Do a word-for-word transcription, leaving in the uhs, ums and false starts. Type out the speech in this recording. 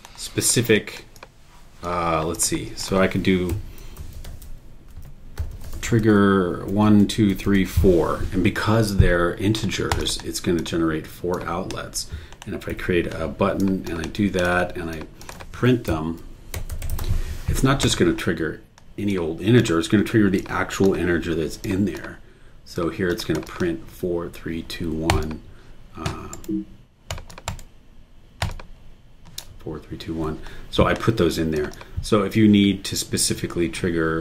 specific, uh, let's see, so I could do trigger one, two, three, four, and because they're integers, it's going to generate four outlets. And if I create a button and I do that and I print them, it's not just going to trigger any old integer, it's going to trigger the actual integer that's in there. So here it's going to print four, three, two, one, uh, four, three, two, one. So I put those in there. So if you need to specifically trigger